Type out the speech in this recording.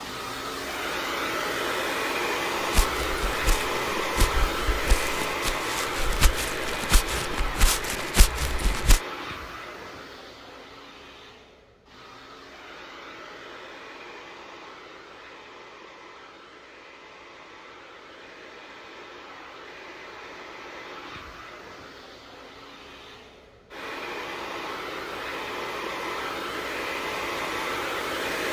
(no speech)